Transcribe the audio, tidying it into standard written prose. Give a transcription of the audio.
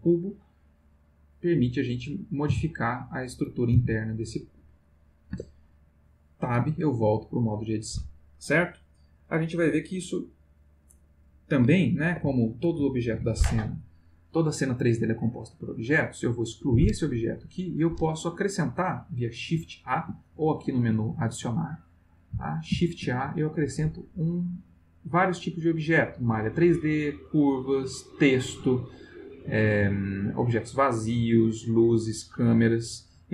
cubo permite a gente modificar a estrutura interna desse cubo. Tab, eu volto para o modo de edição, certo? A gente vai ver que isso também, né, como todo objeto da cena, toda a cena 3D é composta por objetos, eu vou excluir esse objeto aqui e eu posso acrescentar via Shift A ou aqui no menu adicionar. Tá? Shift A eu acrescento vários tipos de objeto, malha 3D, curvas, texto, objetos vazios, luzes, câmeras.